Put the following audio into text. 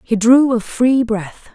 He drew a free breath.